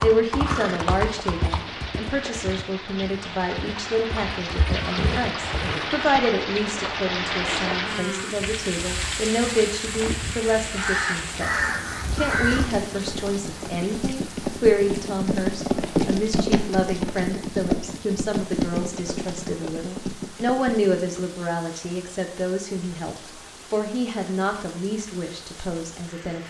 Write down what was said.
They were heaped on a large table, and purchasers were permitted to buy each little package at their own price, provided at least according to a sign placed above the table that no bid should be for less than 15 cents. "Can't we have first choice of anything?" queried Tom Hurst, a mischief-loving friend of Philip's, whom some of the girls distrusted a little. No one knew of his liberality except those whom he helped, for he had not the least wish to pose as a benefactor.